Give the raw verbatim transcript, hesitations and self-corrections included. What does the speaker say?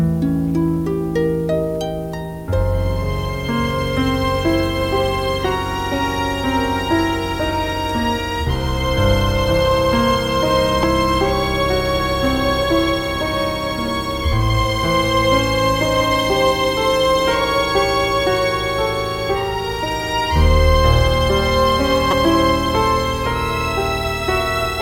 (no speech)